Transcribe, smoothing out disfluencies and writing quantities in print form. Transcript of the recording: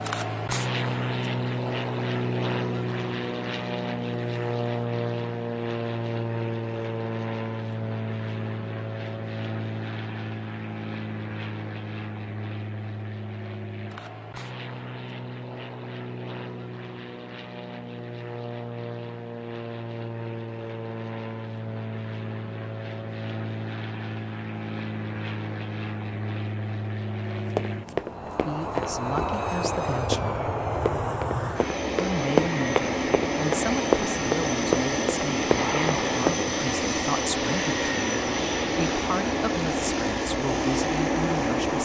As lucky as the Bachelor. One day in winter, when some of Pussy Willows made its escape from Gamble Grove because they thought spring had come, a party of miscreants were visiting in the marsh